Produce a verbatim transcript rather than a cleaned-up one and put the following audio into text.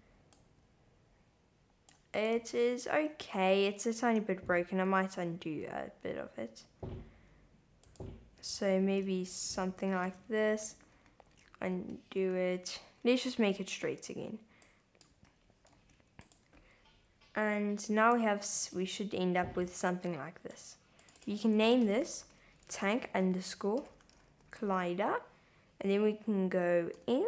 It is okay. It's a tiny bit broken. I might undo a bit of it. So maybe something like this. Undo it. Let's just make it straight again. And now we have, we should end up with something like this. You can name this tank underscore collider, and then we can go in